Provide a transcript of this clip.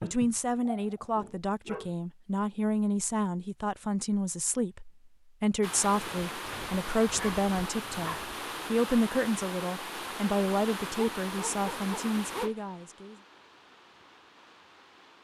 Between 7 and 8 o'clock the doctor came. Not hearing any sound, he thought Fantine was asleep, entered softly, and approached the bed on tiptoe. He opened the curtains a little, and by the light of the taper he saw Fantine's big eyes gazing.